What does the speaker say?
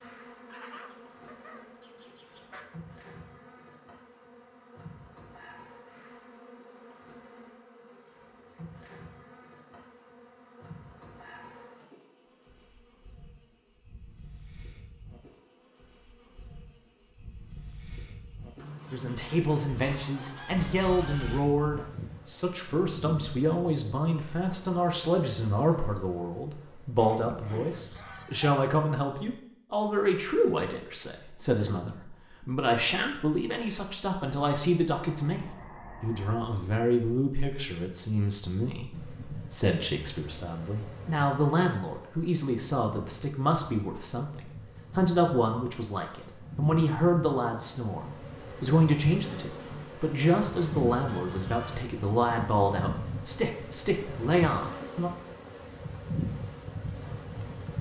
On tables and benches, and yelled and roared. "Such fir stumps we always bind fast on our sledges in our part of the world," bawled out the voice. "Shall I come and help you?" "All very true, I dare say," said his mother, "but I shan't believe any such stuff until I see the duck it's made." "You draw a very blue picture, it seems to me," said Shakespeare sadly. Now the landlord, who easily saw that the stick must be worth something, hunted up one which was like it, and when he heard the lad snore, was going to change the tune, but just as the landlord was about to take it, the lad bawled out, "Stick, stick, lay on!"